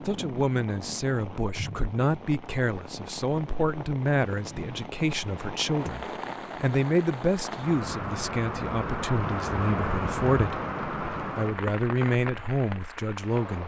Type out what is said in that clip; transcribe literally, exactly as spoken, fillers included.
Such a woman as Sarah Bush could not be careless of so important a matter as the education of her children, and they made the best use of the scanty opportunities the neighborhood afforded. I would rather remain at home with Judge Logan